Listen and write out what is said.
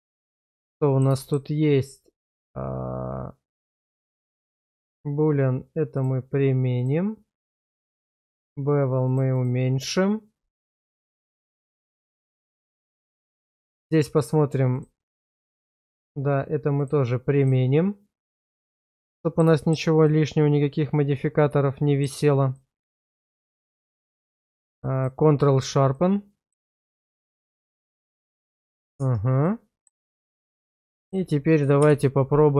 Что у нас тут есть? Boolean это мы применим. Bevel мы уменьшим. Здесь посмотрим. Да, это мы тоже применим. Чтобы у нас ничего лишнего, никаких модификаторов не висело. Ctrl Sharpen. Ага. И теперь давайте попробуем.